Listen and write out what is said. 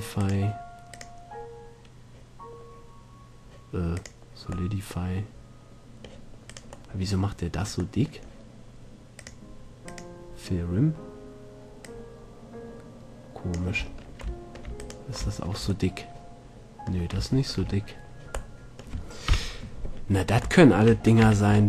Solidify. Wieso macht der das so dick? Fill-Rim. Komisch. Ist das auch so dick? Nö, das ist nicht so dick. Na, das können alle Dinger sein.